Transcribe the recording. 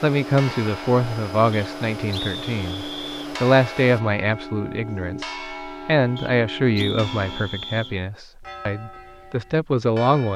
Let me come to the 4th of August 1913, the last day of my absolute ignorance, and, I assure you, of my perfect happiness. The step was a long one.